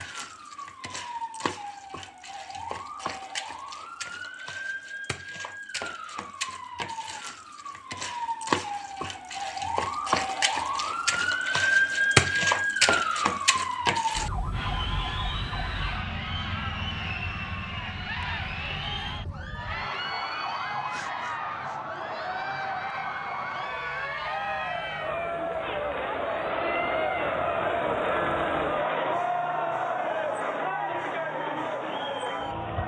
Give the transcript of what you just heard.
(no speech)